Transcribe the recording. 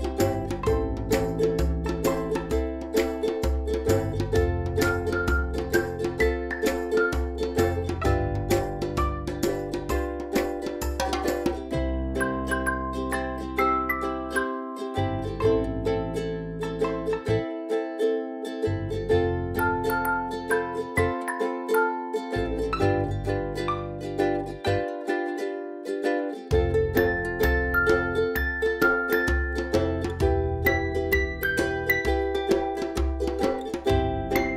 (no speech)